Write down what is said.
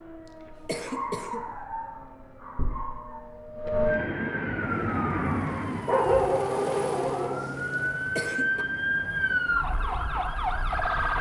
(no speech)